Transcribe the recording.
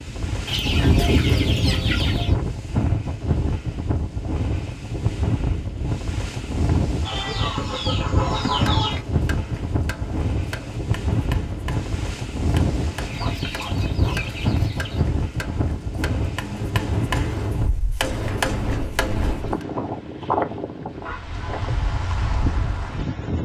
(no speech)